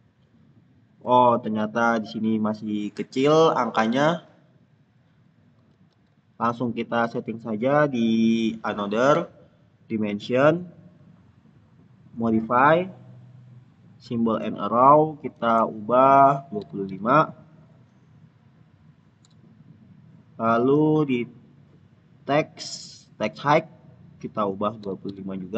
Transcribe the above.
Oh, ternyata di sini masih kecil angkanya. Langsung kita setting saja di another dimension, modify, symbol and arrow kita ubah 25. Lalu di text height kita ubah 25 juga.